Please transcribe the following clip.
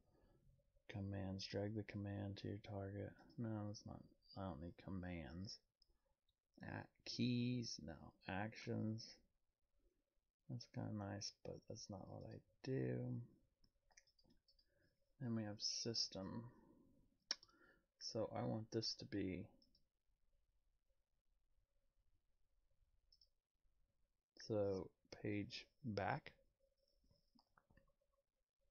Commands. Drag the command to your target. No, it's not. I don't need commands. Keys. No. Actions. That's kind of nice, but that's not what I do. Then we have system. So I want this to be page back.